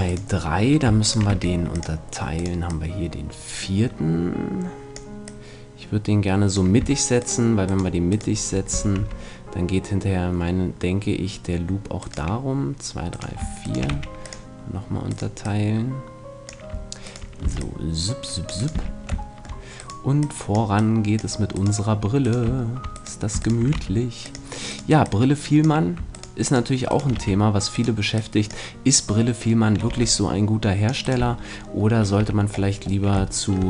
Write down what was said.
Bei 3, da müssen wir den unterteilen. Haben wir hier den 4. Ich würde den gerne so mittig setzen, weil wenn wir den mittig setzen, dann geht hinterher, denke ich, der Loop auch darum. 2, 3, 4. Nochmal unterteilen. So, zip, zip, zip. Und voran geht es mit unserer Brille. Ist das gemütlich? Ja, Brille Vielmann ist natürlich auch ein Thema, was viele beschäftigt. Ist Brille Vielmann wirklich so ein guter Hersteller oder sollte man vielleicht lieber zu